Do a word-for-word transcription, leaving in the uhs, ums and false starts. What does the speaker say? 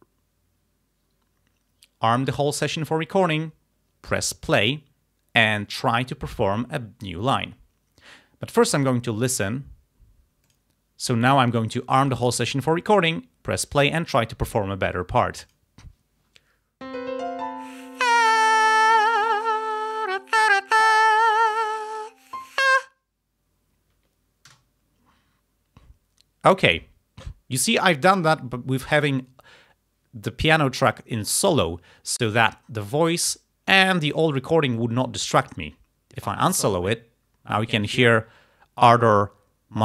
arm the whole session for recording, press play, and try to perform a new line. But first I'm going to listen. So now I'm going to arm the whole session for recording, press play, and try to perform a better part. Okay, you see I've done that, but with having the piano track in solo, so that the voice and the old recording would not distract me. If I unsolo it, now we can hear Ardor